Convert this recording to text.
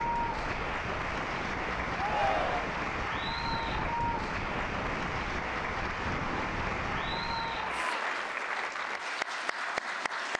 (no speech)